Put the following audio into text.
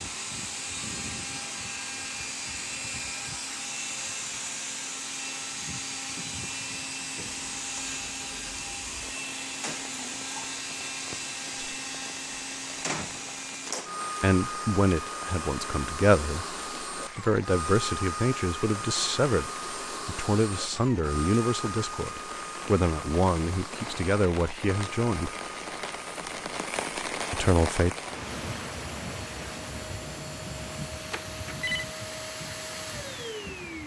And when it had once come together, the very diversity of natures would have dissevered and torn it asunder in universal discord, whether or not one who keeps together what he has joined. Eternal fate.